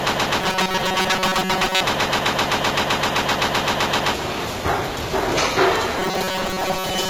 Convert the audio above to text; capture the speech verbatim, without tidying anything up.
(no speech)